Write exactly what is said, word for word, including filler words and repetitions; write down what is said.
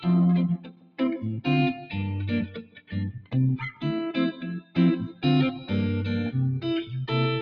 (no speech)